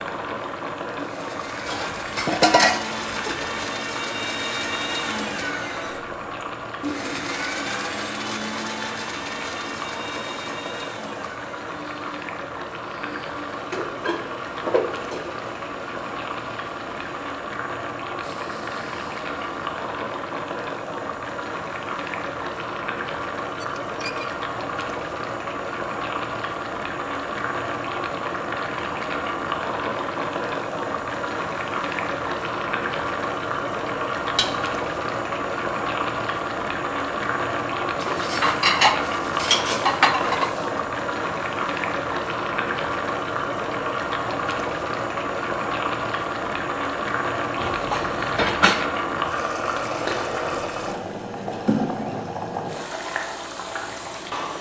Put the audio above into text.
(no speech)